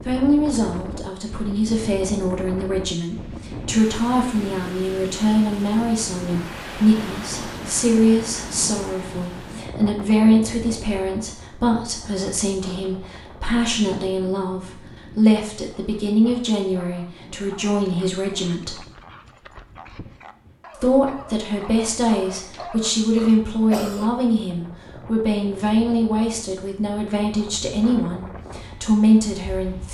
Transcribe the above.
firmly resolved, after putting his affairs in order in the regiment, to retire from the army and return and marry Sonia, Nicholas, serious, sorrowful, and at variance with his parents, but, as it seemed to him, passionately in love, left at the beginning of January to rejoin his regiment. Thought that her best days, which she would have employed in loving him, were being vainly wasted with no advantage to anyone, tormented her in